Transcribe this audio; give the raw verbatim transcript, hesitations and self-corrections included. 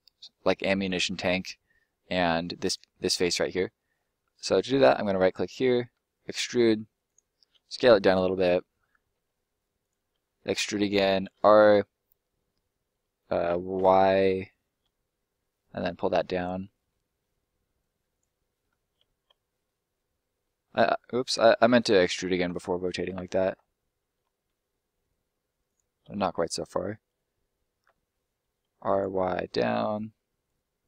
like ammunition tank and this this face right here. So to do that, I'm going to right click here, extrude, scale it down a little bit, extrude again, R, uh, Y, and then pull that down. I, oops, I, I meant to extrude again before rotating like that. Not quite so far. R, Y down,